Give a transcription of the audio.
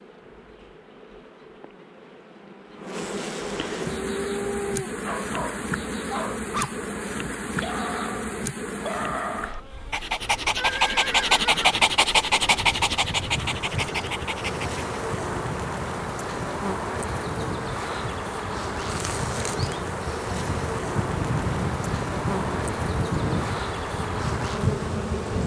(no speech)